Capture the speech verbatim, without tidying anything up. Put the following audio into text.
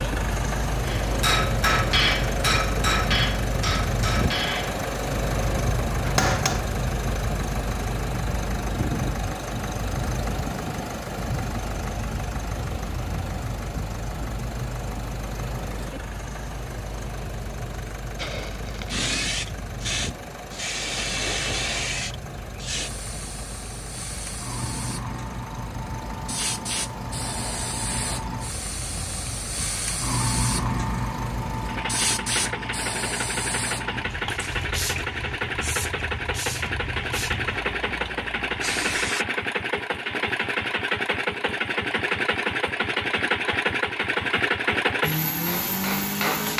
(no speech)